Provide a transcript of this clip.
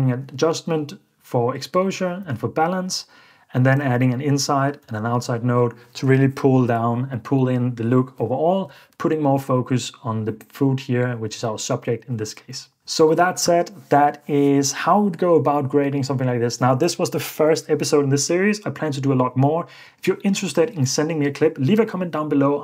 adjustment for exposure and for balance, and then adding an inside and an outside node to really pull down and pull in the look overall, putting more focus on the food here, which is our subject in this case. So with that said, that is how I would go about grading something like this. Now, this was the first episode in this series. I plan to do a lot more. If you're interested in sending me a clip, leave a comment down below.